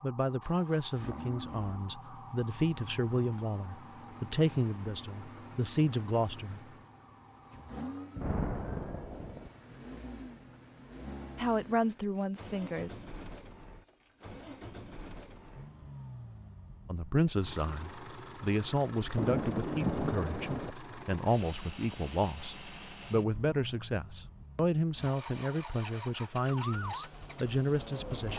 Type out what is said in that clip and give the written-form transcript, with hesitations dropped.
But by the progress of the king's arms, the defeat of Sir William Waller, the taking of Bristol, the siege of Gloucester. How it runs through one's fingers. On the prince's side, the assault was conducted with equal courage, and almost with equal loss, but with better success. He enjoyed himself in every pleasure which a fine genius, a generous disposition,